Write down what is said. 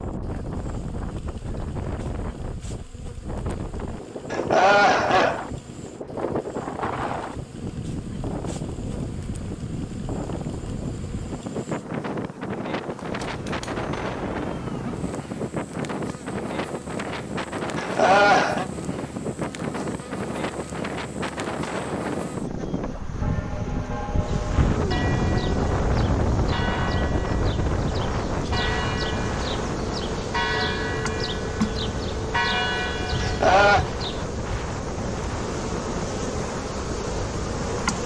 (no speech)